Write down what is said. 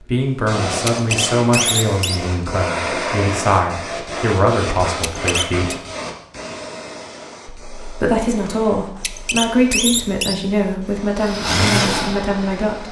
Being burned was suddenly so much realism and incredible. He sighed. There were other possible fate. But that is not all. Marguerite is intimate, as you know, with Madame and Madame Lagarde.